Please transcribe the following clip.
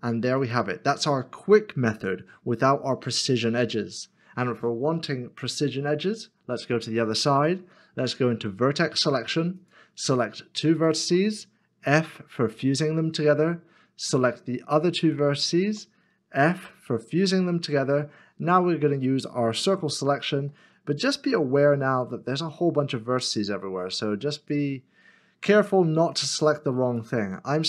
And there we have it. That's our quick method without our precision edges. And if we're wanting precision edges, let's go to the other side. Let's go into vertex selection, select 2 vertices, F for fusing them together, select the other 2 vertices, F for fusing them together. Now we're going to use our circle selection, but just be aware now that there's a whole bunch of vertices everywhere, so just be careful not to select the wrong thing. I'm